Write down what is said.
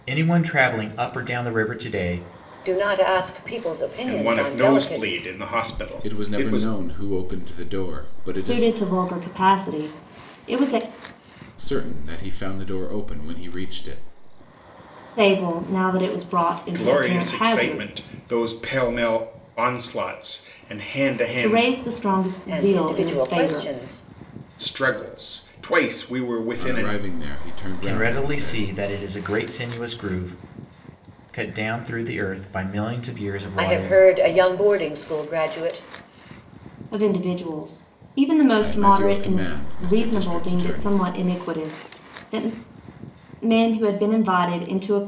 Anyone traveling up or down the river today, do not ask people's opinions on delicate... And one of nosebleed in the hospital. It was never known who opened the door, but it is... Suited to vulgar capacity. It was certain that he found the door open when he reached it. Stable, now that it was brought into glorious excitement, those pell-mell onslaughts and hand-to-hand... To raise the strongest zeal in his favor. Struggles. Twice we were within it. Arriving there, he turned can readily see that it is a great sinuous groove, cut down through the earth by millions of years of water. I have heard a young boarding school graduate. Of individuals. Even the most moderate and reasonable deemed it somewhat iniquitous that men who had been invited into a